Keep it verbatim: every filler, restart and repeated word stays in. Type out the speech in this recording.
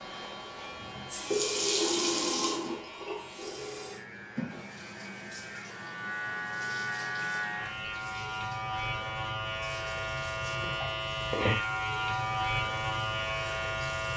okay